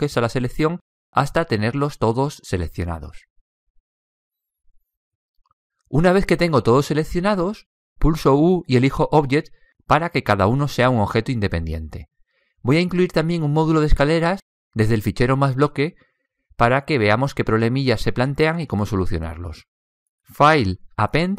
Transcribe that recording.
toques a la selección hasta tenerlos todos seleccionados. Una vez que tengo todos seleccionados, pulso U y elijo Object para que cada uno sea un objeto independiente. Voy a incluir también un módulo de escaleras desde el fichero MathBloque para que veamos qué problemillas se plantean y cómo solucionarlos. File, Append